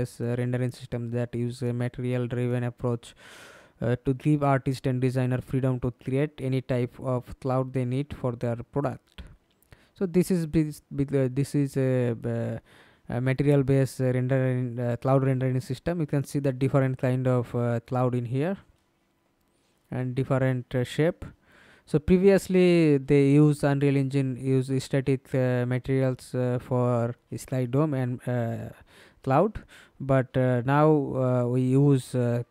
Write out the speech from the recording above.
rendering system that use a material driven approach to give artists and designer freedom to create any type of cloud they need for their product. So this is a material based rendering cloud rendering system. You can see the different kind of cloud in here and different shape. So previously they use Unreal Engine use static materials for slide dome and cloud, but now we use